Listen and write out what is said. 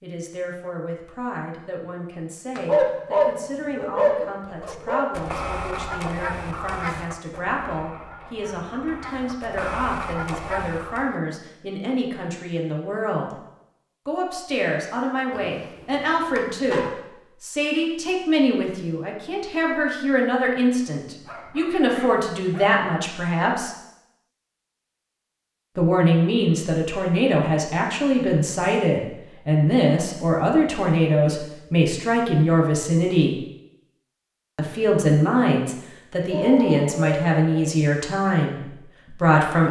It is therefore with pride that one can say that considering all the complex problems with which the American farmer has to grapple, he is 100 times better off than his brother farmers in any country in the world. Go upstairs, out of my way, and Alfred too. Sadie, take Minnie with you. I can't have her here another instant. You can afford to do that much, perhaps. The warning means that a tornado has actually been sighted, and this, or other tornadoes, may strike in your vicinity. The fields and mines that the Indians might have an easier time. Brought from